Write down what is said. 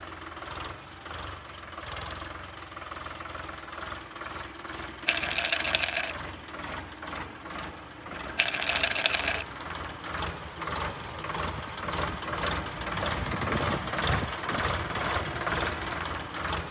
(no speech)